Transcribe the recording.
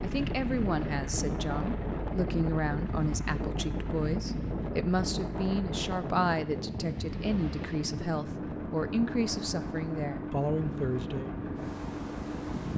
"I think everyone has," said John, looking around on his apple-cheeked boys. It must have been a sharp eye that detected any decrease of health or increase of suffering there. Following Thursday.